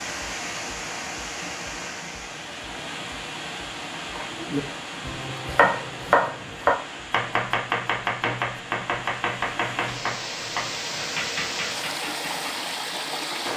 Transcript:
(no speech)